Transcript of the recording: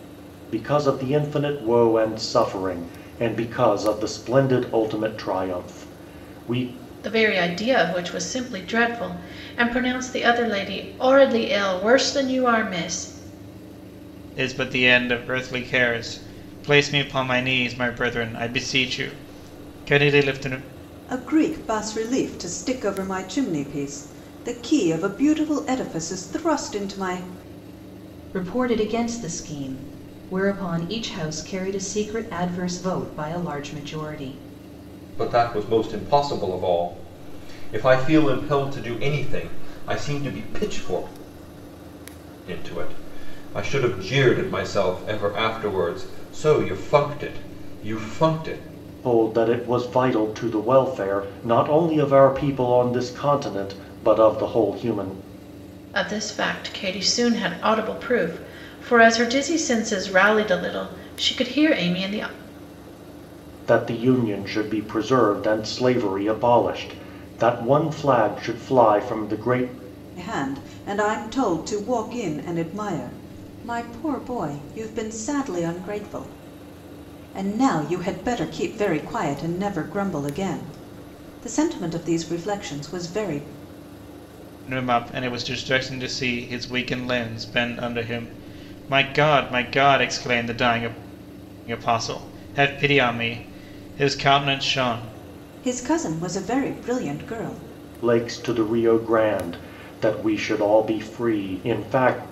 Because of the infinite woe and suffering, and because of the splendid ultimate triumph. The very idea of which was simply dreadful, and pronounced the other lady horridly ill, worse than you are, miss. Is but the end of earthly cares. Place me upon my knees, my brethren, I beseech you. Can he lift him? A Greek bas-relief to stick over my chimney-piece. The key of a beautiful edifice is thrust into my... Reported against the scheme, whereupon each house carried a secret adverse vote by a large majority. But that was most impossible of all. If I feel impelled to do anything, I seem to be pitchforked into it. I should have jeered at myself ever afterwards. So you funked it. You funked it. Told that it was vital to the welfare, not only of our people on this continent, but of the whole human. Of this fact, Katie soon had audible proof, for as her dizzy senses rallied a little, she could hear Amy in the... That the Union should be preserved and slavery abolished. That one flag should fly from the great... hand, and I'm told to walk in and admire. My poor boy, you've been sadly ungrateful. And now you had better keep very quiet and never grumble again. The sentiment of these reflections was very... Knew him up, and it was distressing to see his weakened limbs bend under him. My God, exclaimed the dying apostle, have pity on me. His countenance shone. His cousin was a very brilliant girl. Lakes to the Rio Grande, that we should all be free, in fact,